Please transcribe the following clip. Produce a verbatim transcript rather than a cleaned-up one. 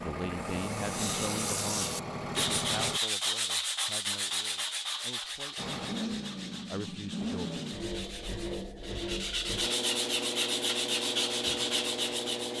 The Lady Dane had been sowing the barn. It was half full of water, had no oars, and was quite empty. I refused to go.